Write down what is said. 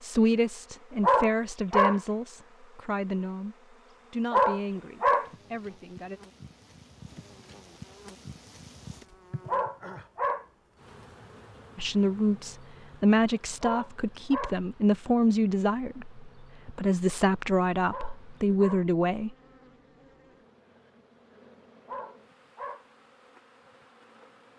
"Sweetest and fairest of damsels," cried the gnome, "do not be angry. Everything that is..." in the roots, the magic stuff could keep them in the forms you desired. But as the sap dried up, they withered away.